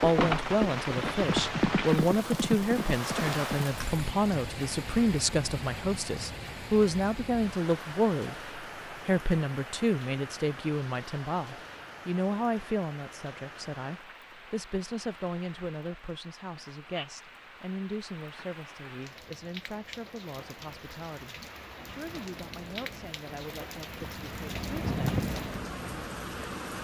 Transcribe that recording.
All went well until the fish, when one of the 2 hairpins turned up in the pompano to the supreme disgust of my hostess, who was now beginning to look worried. Hairpin number 2 made its debut in my timbale. "You know how I feel on that subject," said I. "This business of going into another person's house as a guest, and inducing their servants to leave, is an infraction of the laws of hospitality. Surely you got my note saying that I would like to have kids to be paid tonight."